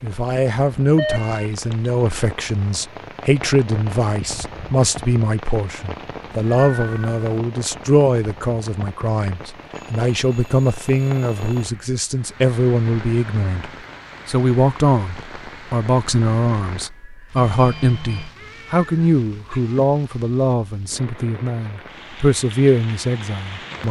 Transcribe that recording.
If I have no ties and no affections, hatred and vice must be my portion. The love of another will destroy the cause of my crimes, and I shall become a thing of whose existence everyone will be ignorant. So we walked on, our box in our arms, our heart empty. How can you, who long for the love and sympathy of man, persevere in this exile?